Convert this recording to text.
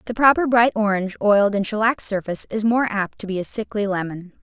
The proper bright orange, oiled and shellacked surface is more apt to be a sickly lemon.